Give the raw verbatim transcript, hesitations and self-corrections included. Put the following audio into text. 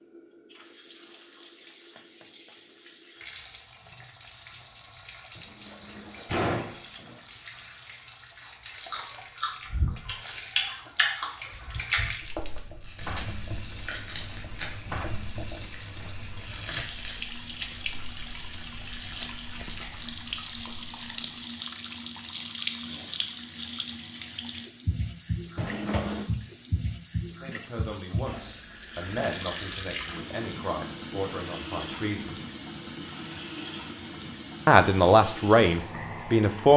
The claim occurs only once, and then not in connection with any crime bordering on high treason. Had in the last reign been a form